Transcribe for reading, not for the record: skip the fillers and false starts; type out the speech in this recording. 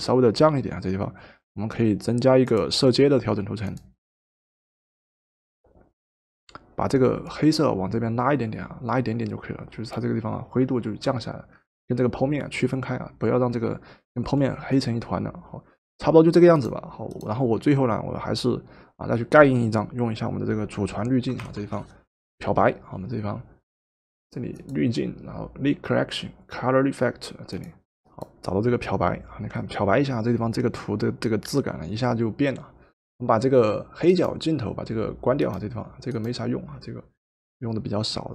稍微的降一点啊，这地方我们可以增加一个色阶的调整图层，把这个黑色往这边拉一点点啊，拉一点点就可以了，就是它这个地方啊灰度就降下来，跟这个剖面区分开啊，不要让这个跟剖面黑成一团的。好，差不多就这个样子吧。好，然后我最后呢，我还是再去盖印一张，用一下我们的这个祖传滤镜啊，这地方漂白，好，我们这地方这里滤镜，然后 Light Correction Color Effect 这里。 好，找到这个漂白啊，你看漂白一下，这地方这个图的这个质感呢，一下就变了。我们把这个黑角镜头把这个关掉啊，这地方这个没啥用啊，这个用的比较少。